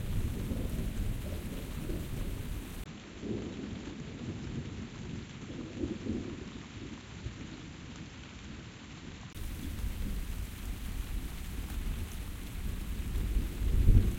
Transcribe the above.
(no speech)